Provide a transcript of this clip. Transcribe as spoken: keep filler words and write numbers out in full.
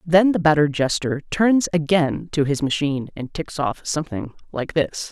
Then the battered jester turns again to his machine and ticks off something like this.